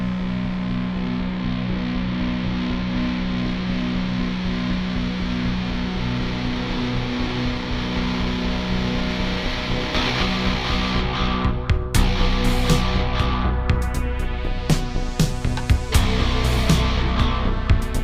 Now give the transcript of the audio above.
(no speech)